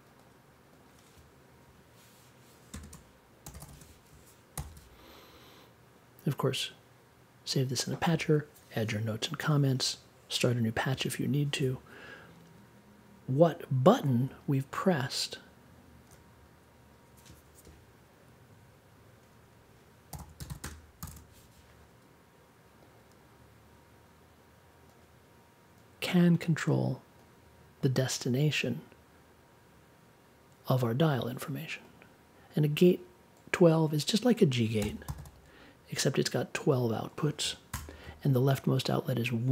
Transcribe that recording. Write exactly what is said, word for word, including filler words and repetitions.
Of course, save this in a patcher, add your notes and comments, start a new patch if you need to. What button we've pressed can control the destination of our dial information. And a gate twelve is just like a G gate, except it's got twelve outputs, and the leftmost outlet is